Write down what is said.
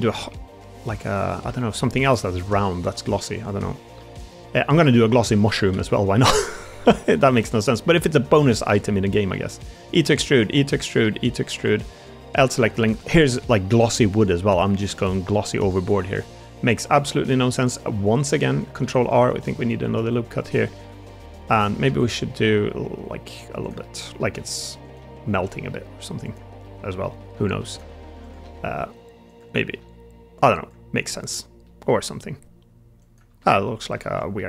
do like a, I don't know, something else that's round, that's glossy, I don't know. I'm gonna do a glossy mushroom as well, why not? That makes no sense, but if it's a bonus item in the game, I guess. E to extrude, E to extrude, E to extrude. I'll select length. Here's like glossy wood as well. I'm just going glossy overboard here. Makes absolutely no sense. Once again, Control R, I think we need another loop cut here. And maybe we should do like a little bit, like it's melting a bit or something as well. Who knows? Maybe. I don't know. Makes sense. Or something. That looks like a weird